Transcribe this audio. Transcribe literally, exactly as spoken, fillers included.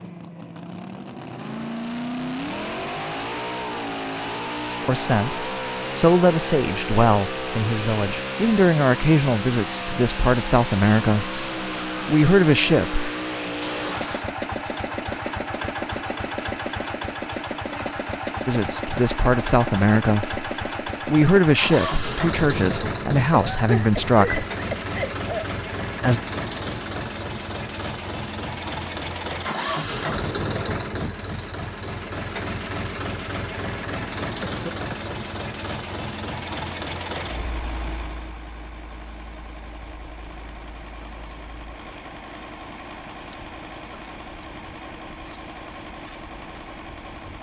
or scent, so let a sage dwell in his village, even during our occasional visits to this part of South America. We heard of a ship visits to this part of South America. We heard of a ship, two churches, and a house having been struck. As